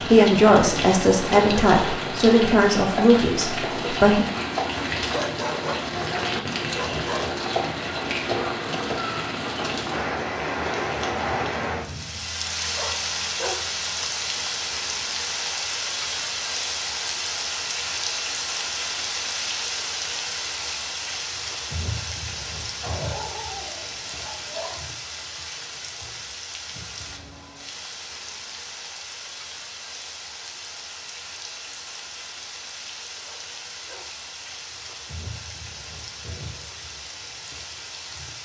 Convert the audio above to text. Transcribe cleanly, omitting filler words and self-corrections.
He enjoys Esther's appetite certain kinds of movies, but